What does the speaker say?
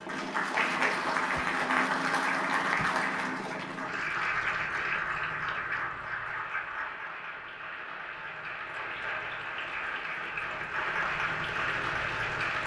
(no speech)